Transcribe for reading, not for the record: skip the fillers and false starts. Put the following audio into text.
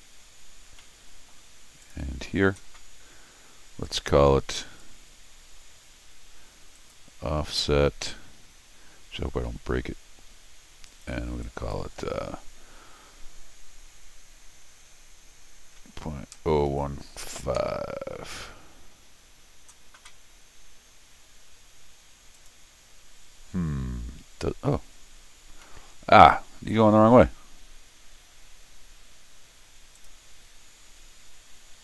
And here, let's call it offset. Just hope I don't break it. And we're going to call it 0.015. You're going the wrong way.